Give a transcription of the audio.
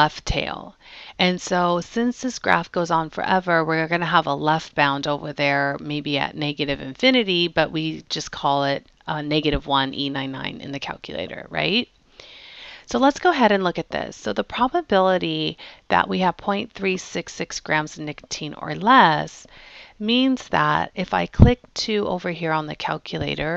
left tail. And so since this graph goes on forever, we're going to have a left bound over there, maybe at negative infinity, but we just call it -1 E99 in the calculator, right? So let's go ahead and look at this. So the probability that we have 0.366 grams of nicotine or less means that if I click 2 over here on the calculator,